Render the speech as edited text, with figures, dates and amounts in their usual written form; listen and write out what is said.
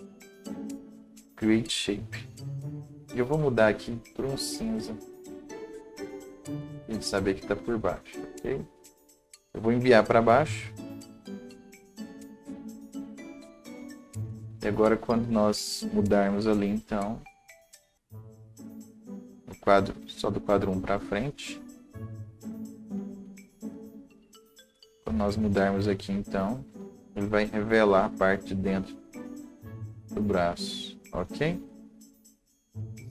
Create Shape. E eu vou mudar aqui para um cinza. Pra gente saber que está por baixo, ok? Eu vou enviar para baixo. E agora quando nós mudarmos ali, então, o quadro, só do quadro 1 para frente. Quando nós mudarmos aqui, então, ele vai revelar a parte de dentro do braço, ok?